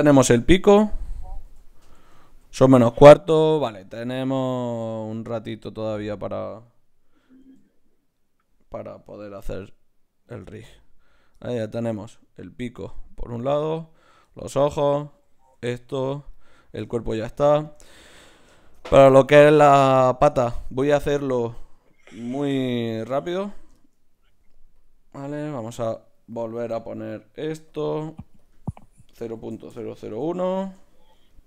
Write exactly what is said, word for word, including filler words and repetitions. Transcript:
Tenemos el pico. Son menos cuarto. Vale, tenemos un ratito todavía para... Para poder hacer el rig. Ahí ya tenemos el pico por un lado. Los ojos. Esto. El cuerpo ya está. Para lo que es la pata, voy a hacerlo muy rápido. Vale, vamos a volver a poner esto. cero punto cero cero uno.